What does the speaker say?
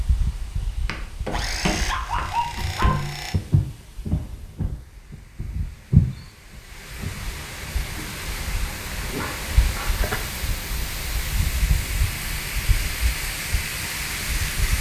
(no speech)